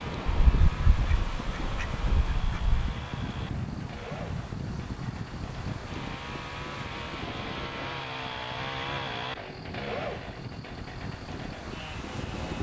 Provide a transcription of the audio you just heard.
(no speech)